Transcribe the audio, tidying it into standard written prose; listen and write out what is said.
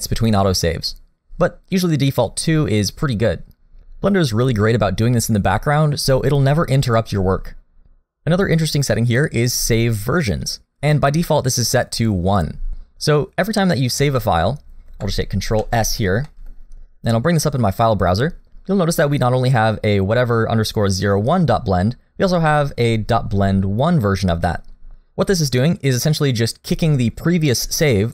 between autosaves, but usually the default 2 is pretty good. Blender is really great about doing this in the background, so it'll never interrupt your work. Another interesting setting here is save versions, and by default this is set to 1. So every time that you save a file, I'll just hit Control S here, and I'll bring this up in my file browser. You'll notice that we not only have a whatever_01.blend, we also have a .blend1 version of that. What this is doing is essentially just kicking the previous save